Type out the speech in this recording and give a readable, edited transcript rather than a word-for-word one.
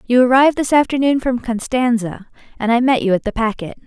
You arrived this afternoon from Constanza, and I met you at the packet.